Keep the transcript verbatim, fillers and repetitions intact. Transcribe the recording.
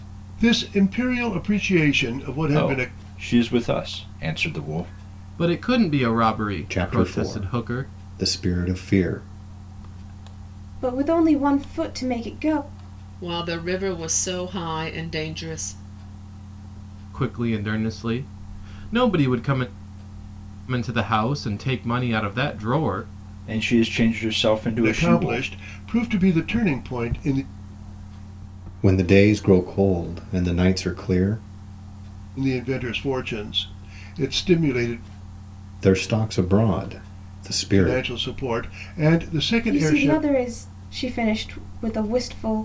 This imperial appreciation of what had oh, been a... she is with us, answered the wolf. But it couldn't be a robbery, Chapter protested four. Hooker. The spirit of fear. But with only one foot to make it go. While the river was so high and dangerous. Quickly and earnestly. Nobody would come in into the house and take money out of that drawer. And she has changed herself into a she-wolf. Accomplished proved to be the turning point in the... When the days grow cold and the nights are clear. In the inventor's fortunes. It stimulated their stocks abroad, the spirit, financial support, and the second you airship. See, the other is, she finished with a wistful